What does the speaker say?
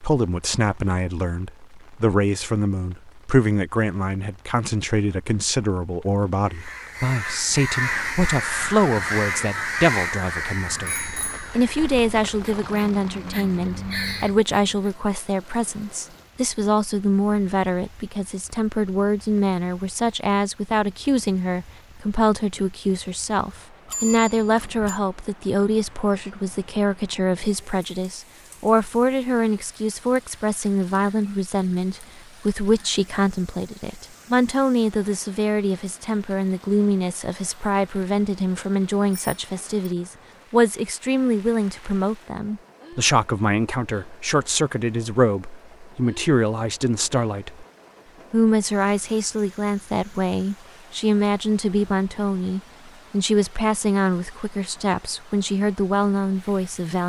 told him what Snap and I had learned, the rays from the moon, proving that Grantline had concentrated a considerable ore body. By Satan, what a flow of words that devil driver can muster. In a few days I shall give a grand entertainment, at which I shall request their presence. This was also the more inveterate, because his tempered words and manner were such as, without accusing her, compelled her to accuse herself, and neither left her a hope that the odious portrait was the caricature of his prejudice, or afforded her an excuse for expressing the violent resentment with which she contemplated it. Montoni, though the severity of his temper and the gloominess of his pride prevented him from enjoying such festivities, was extremely willing to promote them. The shock of my encounter short-circuited his robe. He materialized in the starlight. Whom, as her eyes hastily glanced that way, she imagined to be Montoni, and she was passing on with quicker steps when she heard the well-known voice of Valentine.